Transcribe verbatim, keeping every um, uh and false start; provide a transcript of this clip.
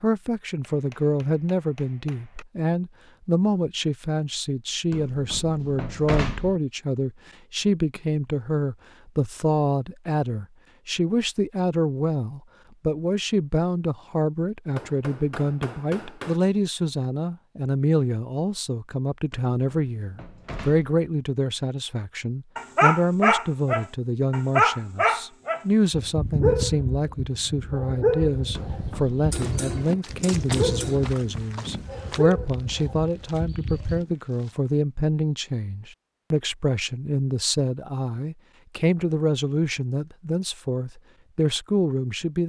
Her affection for the girl had never been deep, and the moment she fancied she and her son were drawing toward each other, she became to her the thawed adder. She wished the adder well, but was she bound to harbor it after it had begun to bite? The ladies Susanna and Amelia also come up to town every year, very greatly to their satisfaction, and are most devoted to the young Marchioness. News of something that seemed likely to suit her ideas for Letty at length came to Missus Wardour's ears, whereupon she thought it time to prepare the girl for the impending change. An expression in the said eye came to the resolution that thenceforth their schoolroom should be